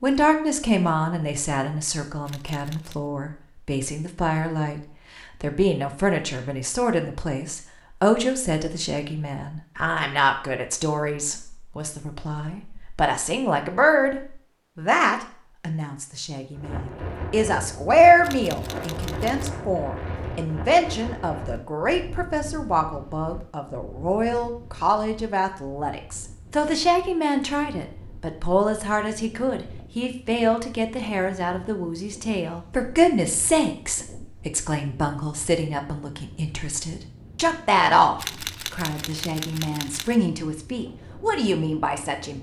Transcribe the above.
When darkness came on and they sat in a circle on the cabin floor, facing the firelight, there being no furniture of any sort in the place, Ojo said to the Shaggy Man, "I'm not good at stories," was the reply, "but I sing like a bird." "That," announced the Shaggy Man, "is a square meal in condensed form, invention of the great Professor Wogglebug of the Royal College of Athletics." So the Shaggy Man tried it, but pull as hard as he could, he failed to get the hairs out of the Woozy's tail. "For goodness sakes!" exclaimed Bungle, sitting up and looking interested. "Chuck that off!" cried the Shaggy Man, springing to his feet. "What do you mean by such